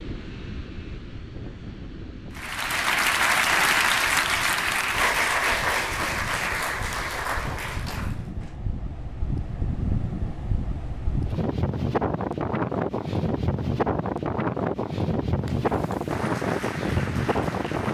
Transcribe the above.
(no speech)